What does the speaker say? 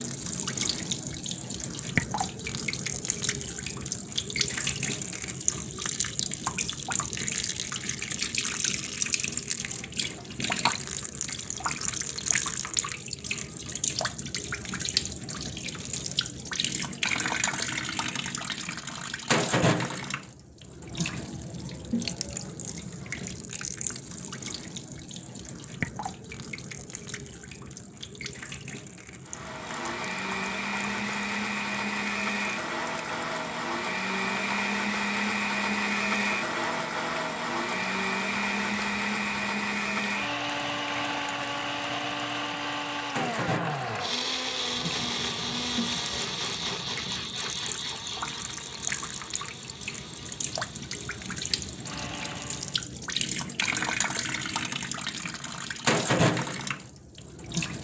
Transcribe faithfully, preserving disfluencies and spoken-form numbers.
(no speech)